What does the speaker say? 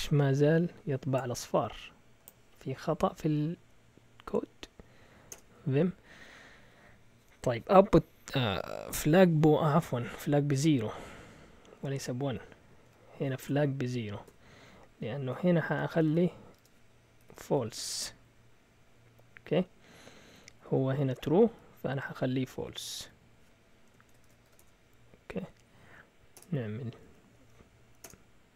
ما زال يطبع الأصفار. في خطأ في الكود. فيم. طيب output فلاج عفوا فلاج بزيرو وليس ب1. هنا فلاج بزيرو لأنه هنا حأخلي فولس. اوكي هو هنا true فأنا حخليه false. اوكي نعمل